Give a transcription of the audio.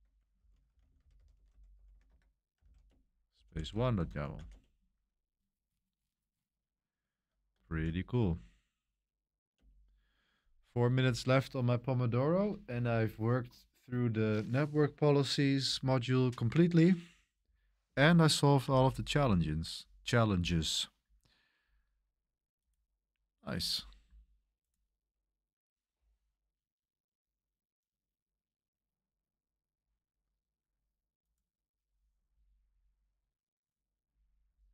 Space 1 lo chiamo. Pretty cool. 4 minutes left on my Pomodoro, and I've worked through the network policies module completely, and I solved all of the challenges. Nice.